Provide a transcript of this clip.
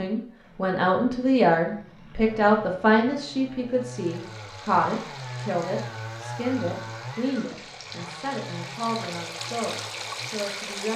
went out into the yard, picked out the finest sheep he could see, caught it, killed it, skinned it, cleaned it, and set it in the cauldron on the stove so as to be ready